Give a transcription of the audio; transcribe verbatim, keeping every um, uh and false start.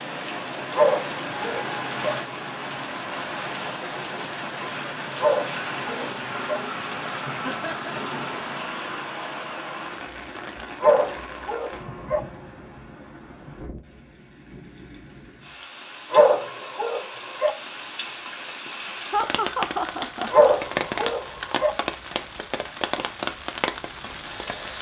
(no speech)